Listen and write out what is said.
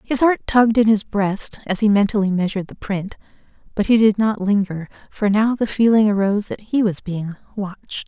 His heart tugged in his breast as he mentally measured the print, but he did not linger, for now the feeling arose that he was being watched.